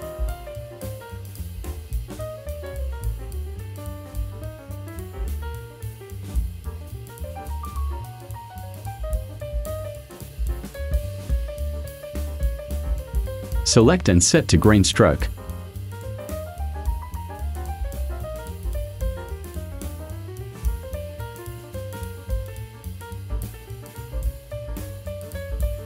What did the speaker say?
Select and set to grain stroke.